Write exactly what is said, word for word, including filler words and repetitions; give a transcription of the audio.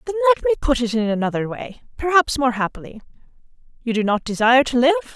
Then let me put it in another way, perhaps more happily. You do not desire to live?